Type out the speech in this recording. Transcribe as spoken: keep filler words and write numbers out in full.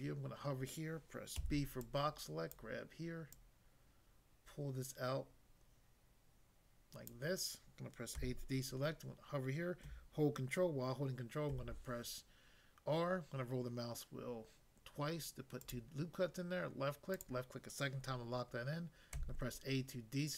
I'm going to hover here, press B for box select, grab here, pull this out like this. I'm going to press A to deselect. I'm going to hover here, hold control. While holding control, I'm going to press R. I'm going to roll the mouse wheel twice to put two loop cuts in there. Left click, left click a second time to lock that in. I'm going to press A to deselect.